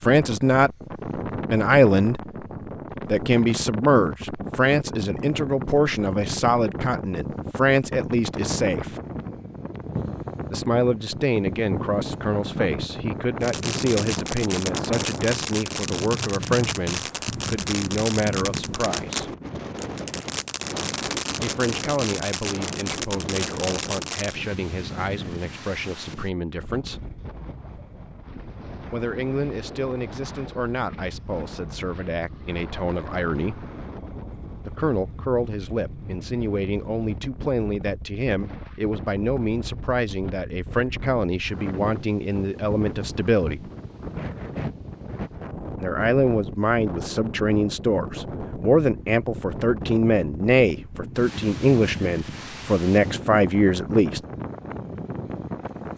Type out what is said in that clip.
France is not an island that can be submerged. France is an integral portion of a solid continent. France, at least, is safe. The smile of disdain again crossed Colonel's face. He could not conceal his opinion that such a destiny for the work of a Frenchman could be no matter of surprise. A French colony, I believe, interposed Major Oliphant, half shutting his eyes with an expression of supreme indifference. Whether England is still in existence or not, I suppose, said Servadac in a tone of irony. The colonel curled his lip, insinuating only too plainly that to him it was by no means surprising that a French colony should be wanting in the element of stability. Their island was mined with subterranean stores, more than ample for 13 men, nay, for 13 Englishmen for the next 5 years at least.